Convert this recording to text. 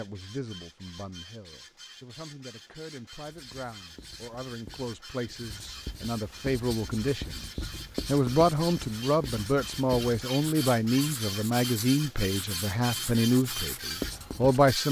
that was visible from Bun Hill. It was something that occurred in private grounds or other enclosed places and under favorable conditions. It was brought home to Grubb and Bert Smallways only by means of the magazine page of the halfpenny newspapers, or by some